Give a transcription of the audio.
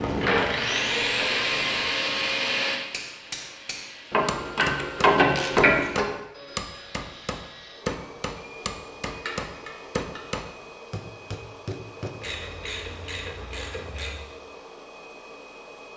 (no speech)